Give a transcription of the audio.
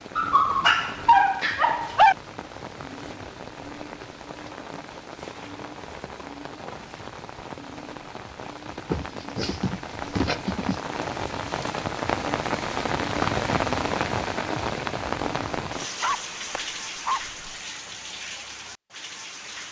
(no speech)